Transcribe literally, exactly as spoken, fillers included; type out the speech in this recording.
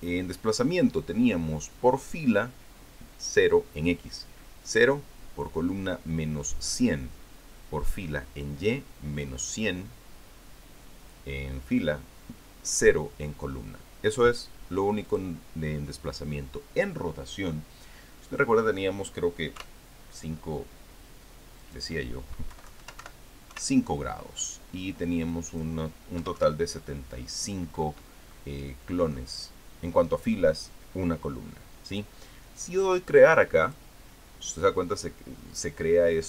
En desplazamiento teníamos por fila cero en X, cero por columna menos cien, por fila en Y menos cien, en fila cero en columna. Eso es lo único en, en desplazamiento. En rotación, si usted recuerda, teníamos creo que cinco, decía yo, cinco grados y teníamos una, un total de setenta y cinco eh, clones. En cuanto a filas, una columna, ¿sí? Si yo doy crear acá, usted se da cuenta, se, se crea esto.